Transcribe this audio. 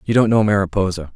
You don't know Mariposa.